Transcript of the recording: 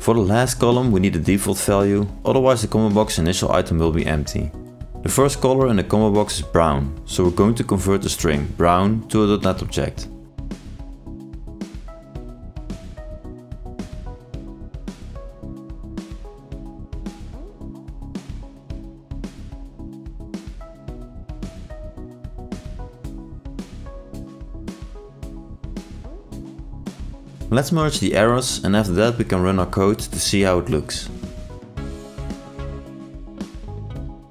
For the last column we need a default value, otherwise the combo box initial item will be empty. The first color in the combo box is brown, so we're going to convert the string brown to a .NET object. Let's merge the errors and after that we can run our code to see how it looks.